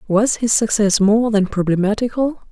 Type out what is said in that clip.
Was his success more than problematical?